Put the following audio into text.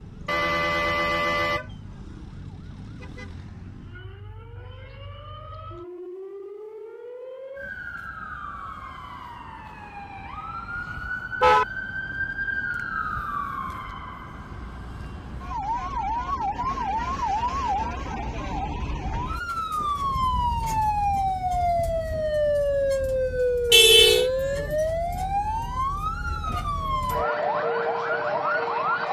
(no speech)